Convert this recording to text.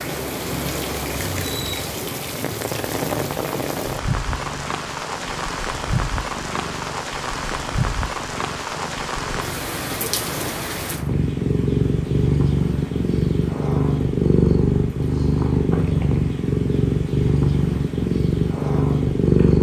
(no speech)